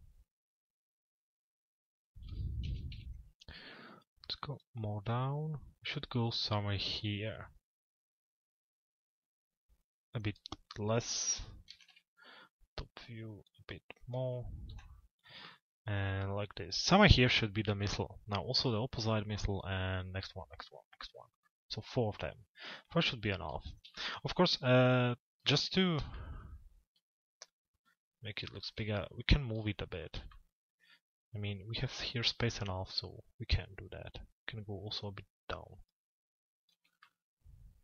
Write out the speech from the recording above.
Let's go more down. We should go somewhere here. A bit less. Top view a bit more. And like this. Somewhere here should be the missile. Now also the opposite missile and next one. So 4 of them. 4 should be enough. Of course, just to make it look bigger, we can move it a bit. I mean, we have here space enough, so we can do that. We can go also a bit down.